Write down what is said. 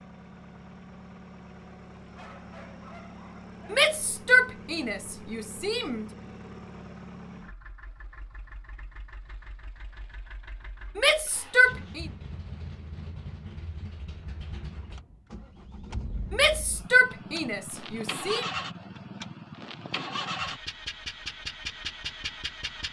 Mr. Penis, you seemed... Mr. Penis... Mr. Penis, you seem...